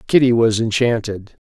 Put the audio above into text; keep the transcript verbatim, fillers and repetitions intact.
Kitty was enchanted.